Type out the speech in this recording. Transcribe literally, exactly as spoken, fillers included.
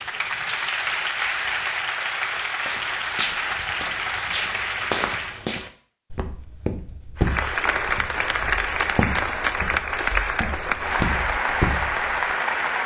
(no speech)